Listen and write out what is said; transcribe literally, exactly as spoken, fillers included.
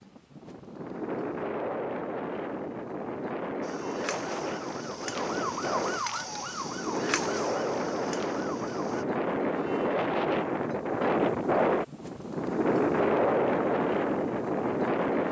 (no speech)